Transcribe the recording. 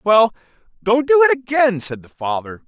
"Well, don't do it again," said the father.